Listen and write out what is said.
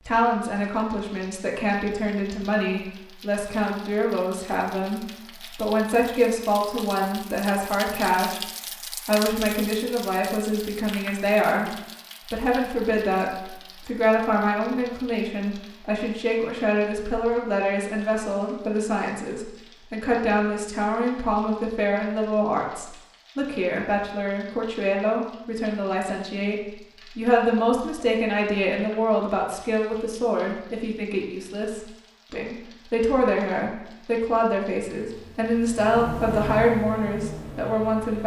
talents and accomplishments that can't be turned into money, lest Count Dirlos have them. But when such gifts fall to one that has hard cash, I wish my condition of life was as becoming as they are. But heaven forbid that, to gratify my own inclination, I should shake or shatter this pillar of letters and vessel for the sciences, and cut down this towering palm of the fair and liberal arts. Look here, Bachelor Corchuelo, returned the licentiate. You have the most mistaken idea in the world about skill with the sword, if you think it useless. They tore their hair, they clawed their faces, and in the style of the hired mourners that were once in